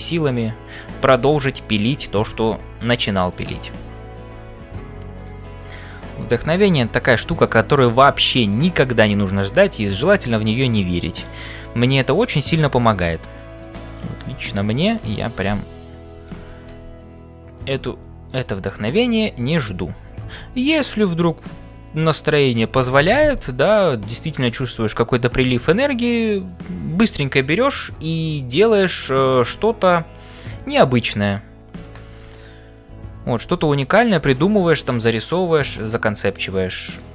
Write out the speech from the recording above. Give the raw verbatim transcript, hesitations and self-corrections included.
силами продолжить пилить то, что начинал пилить. Вдохновение — такая штука, которую вообще никогда не нужно ждать, и желательно в нее не верить. Мне это очень сильно помогает. Вот, лично мне я прям эту, это вдохновение не жду. Если вдруг настроение позволяет, да, действительно чувствуешь какой-то прилив энергии, быстренько берешь и делаешь э, что-то необычное. Вот, что-то уникальное придумываешь, там зарисовываешь, законцепчиваешь.